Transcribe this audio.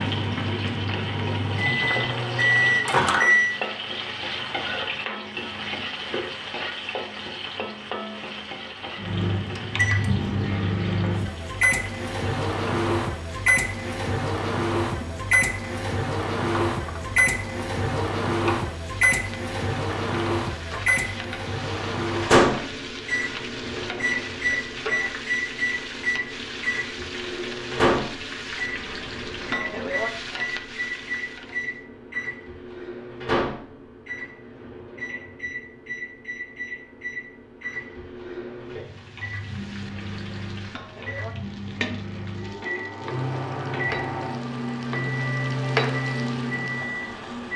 (no speech)